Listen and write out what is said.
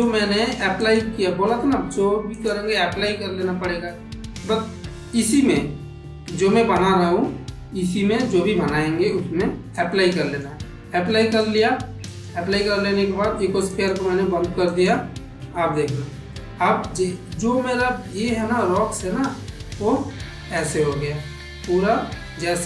जो मैंने अप्लाई किया, बोला था ना जो भी करेंगे अप्लाई कर लेना पड़ेगा। बस इसी में जो मैं बना रहा हूँ, इसी में जो भी बनाएंगे उसमें अप्लाई कर लेना है। अप्लाई कर लिया। अप्लाई कर लेने के बाद इकोस्फीयर को मैंने बंद कर दिया। आप देखना, अब जो मेरा ये है ना रॉक्स है ना, वो ऐसे हो गया पूरा जैसे